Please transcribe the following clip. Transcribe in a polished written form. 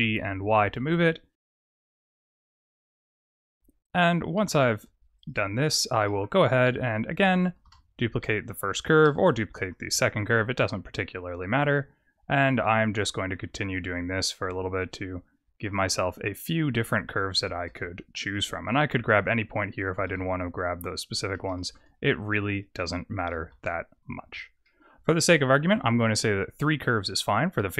G and Y to move it. And once I've done this, I will go ahead and again duplicate the first curve or duplicate the second curve. It doesn't particularly matter. And I'm just going to continue doing this for a little bit to give myself a few different curves that I could choose from. And I could grab any point here if I didn't want to grab those specific ones. It really doesn't matter that much. For the sake of argument, I'm going to say that 3 curves is fine for the